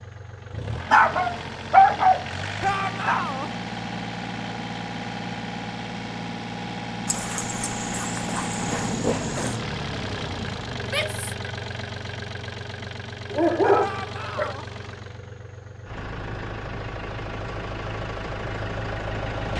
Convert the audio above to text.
(no speech)